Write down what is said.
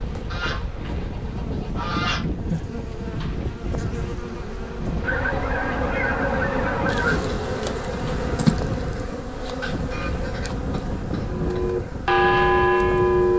(no speech)